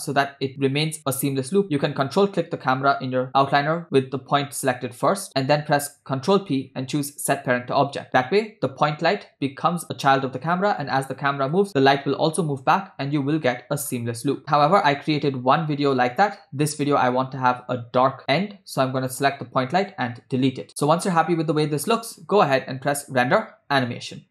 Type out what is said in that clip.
so that it remains a seamless loop, you can control click the camera in your outliner with the point selected first, and then press Ctrl P and choose set parent to object. That way, the point light becomes a child of the camera, and as the camera moves, the light will also move back and you will get a seamless loop. However, I created one video like that. This video I want to have a dark end, so I'm going to select the point light and delete it. So once you're happy with the way this looks, go ahead and press render animation.